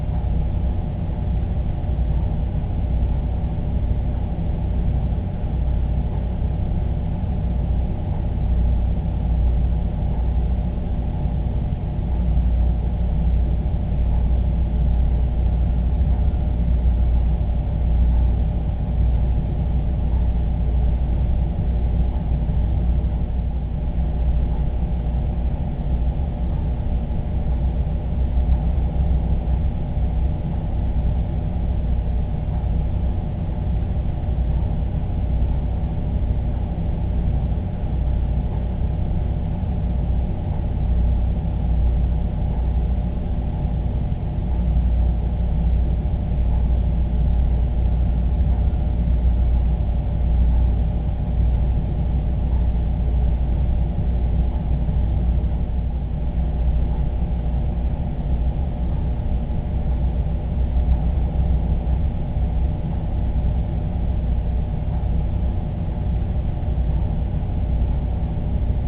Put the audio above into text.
(no speech)